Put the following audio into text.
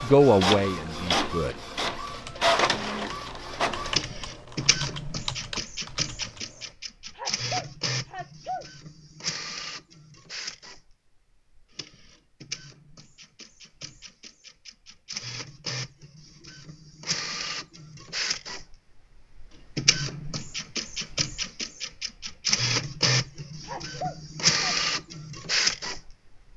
Go away and eat good.